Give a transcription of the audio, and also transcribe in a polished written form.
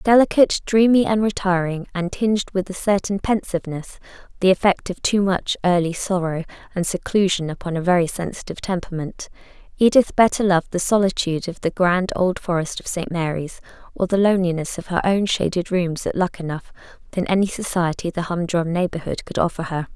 Delicate, dreamy and retiring, and tinged with a certain pensiveness, the effect of too much early sorrow and seclusion upon a very sensitive temperament, Edith better loved the solitude of the grand old forest of St. Mary's, or the loneliness of her own shaded rooms at Luckenough, than any society the humdrum neighbourhood could offer her.